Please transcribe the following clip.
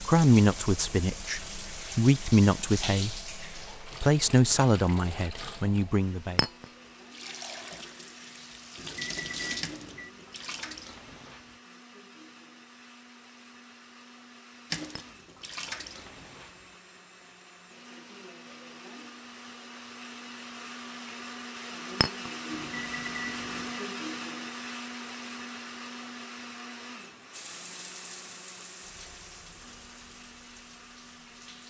Crown me not with spinach, wreath me not with hay, place no salad on my head when you bring the bay.